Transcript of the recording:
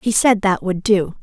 He said that would do.